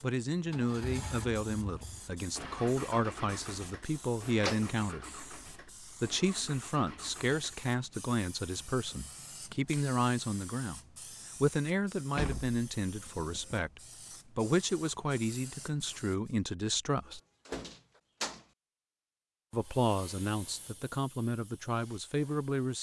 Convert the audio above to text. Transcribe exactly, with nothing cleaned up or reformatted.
But his ingenuity availed him little against the cold artifices of the people he had encountered. The chiefs in front scarce cast a glance at his person, keeping their eyes on the ground, with an air that might have been intended for respect, but which it was quite easy to construe into distrust. Applause announced that the compliment of the tribe was favorably received.